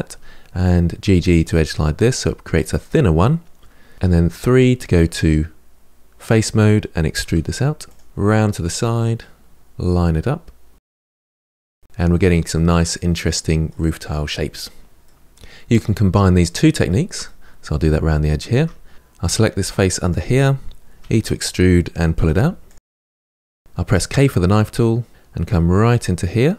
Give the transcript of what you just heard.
and GG to edge slide this, so it creates a thinner one, and then 3 to go to face mode and extrude this out, round to the side, line it up, and we're getting some nice interesting roof tile shapes. You can combine these two techniques, so I'll do that around the edge here. I'll select this face under here, E to extrude and pull it out. I'll press K for the knife tool and come right into here,